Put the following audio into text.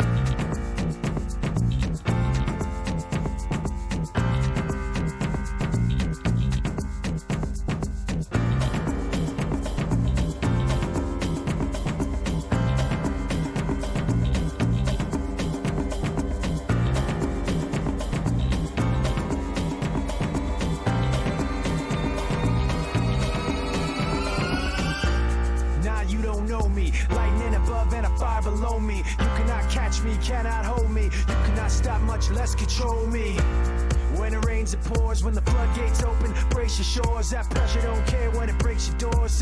Lightning above and a fire below me. You cannot catch me, cannot hold me. You cannot stop, much less control me. When it rains it pours, when the floodgates open, brace your shores. That pressure don't care when it breaks your doors.